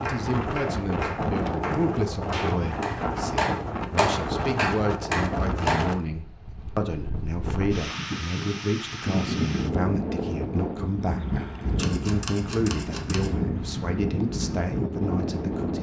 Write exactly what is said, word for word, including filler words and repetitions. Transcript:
It is impertinent but ruthless of joy. See, I shall speak a word to them both in the morning. Rawdon and Elfrida and Edward reached the castle and found that Dickie had not come back. The chieftain concluded that Bill had persuaded him to stay the night at the cottage.